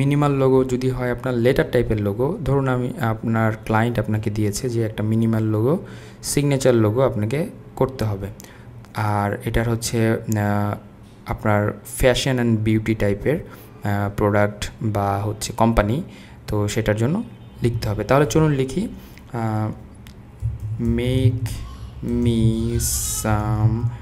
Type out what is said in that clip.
Minimal logo যদি হয় আপনার লেটার টাইপের লোগো, ধরুন আপনার ক্লায়েন্ট আপনাকে দিয়েছে যে একটা মিনিমাল লোগো সিগনেচার লোগো আপনাকে করতে হবে, আর এটার হচ্ছে আপনার ফ্যাশন অ্যান্ড বিউটি টাইপের প্রোডাক্ট বা হচ্ছে কোম্পানি, তো সেটার জন্য লিখতে হবে। তাহলে চলুন লিখি মেক মি সাম